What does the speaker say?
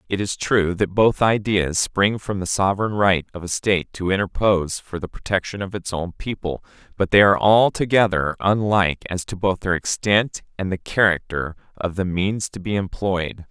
It is true that both ideas spring from the sovereign right of a state to interpose for the protection of its own people, but they are altogether unlike as to both their extent and the character of the means to be employed.